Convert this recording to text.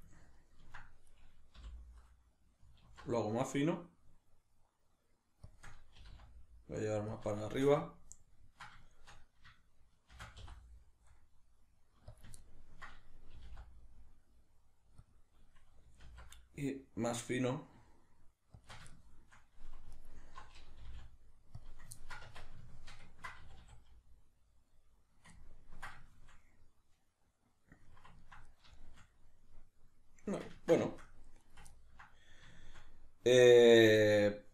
Lo hago más fino. Voy a llevar más para arriba. Y más fino. Bueno.